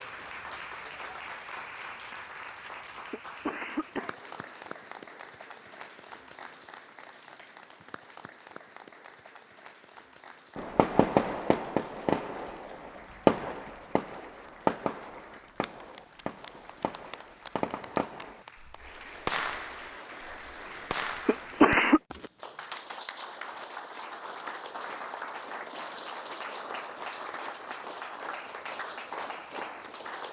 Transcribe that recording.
(no speech)